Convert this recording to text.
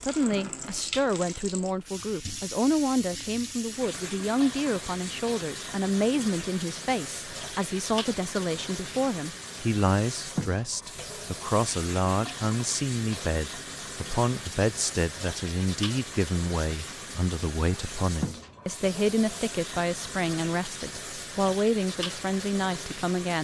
Suddenly, a stir went through the mournful group as Onawandah came from the wood with a young deer upon his shoulders and amazement in his face as he saw the desolation before him. He lies dressed across a large unseemly bed, upon a bedstead that has indeed given way under the weight upon it. As they hid in a thicket by a spring and rested, while waiting for the friendly night to come again.